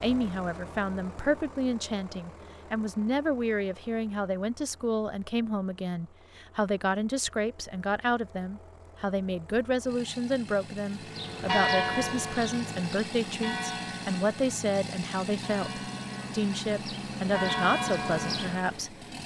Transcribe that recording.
Amy, however, found them perfectly enchanting, and was never weary of hearing how they went to school and came home again, how they got into scrapes and got out of them, how they made good resolutions and broke them, about their Christmas presents and birthday treats, and what they said and how they felt. Deanship, and others not so pleasant perhaps,